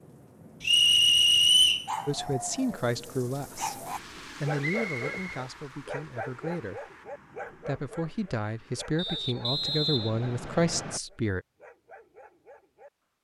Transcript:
Those who had seen Christ grew less, and the need of a written gospel became ever greater. That before he died, his spirit became altogether one with Christ's spirit.